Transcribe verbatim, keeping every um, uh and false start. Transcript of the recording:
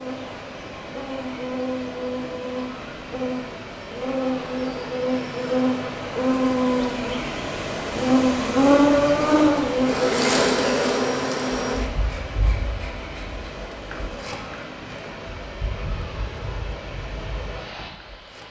(no speech)